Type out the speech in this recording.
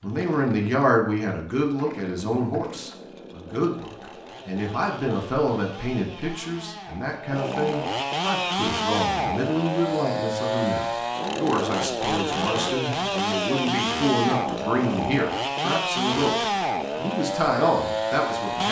When they were in the yard, we had a good look at his own horse. A good look. And if I'd been a fellow that painted pictures and that kind of thing, I could have drawn a middling good likeness of him now. Yours, I suppose, Marston, and it wouldn't be fool enough to bring him here. Perhaps it would go. He was tied on. That was what